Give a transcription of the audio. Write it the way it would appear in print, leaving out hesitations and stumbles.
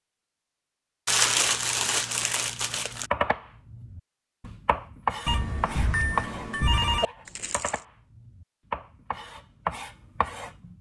(no speech)